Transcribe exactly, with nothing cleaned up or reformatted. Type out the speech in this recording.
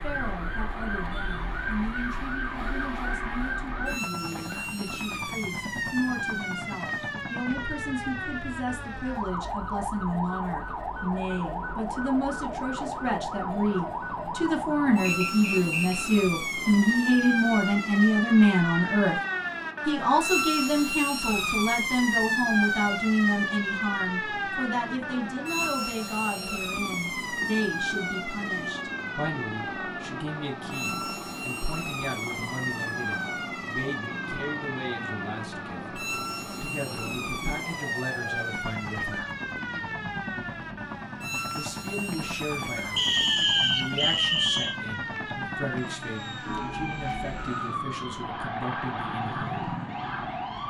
Feral or otherwise, and the intended to energize neither to old Yulian, the chief priest, nor to himself. The only persons who could possess the privilege of blessing the monarch, nay, but to the most atrocious wretch that breathed, to the foreigner, the Hebrew, Mesu, whom he hated more than any other man on earth. He also gave them counsel to let them go home without doing them any harm, for that if they did not obey God herein, they should be punished. Finally, she gave me a key, and pointing out where the money lay hidden, bade me carry it away as your last gift, together with the package of letters I would find with her. This feeling was shared by others, and the reaction set in in Frederick's favor, which even affected the officials who had conducted the inquiry.